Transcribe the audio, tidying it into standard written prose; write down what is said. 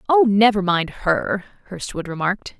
"Oh, never mind her," Hurstwood remarked.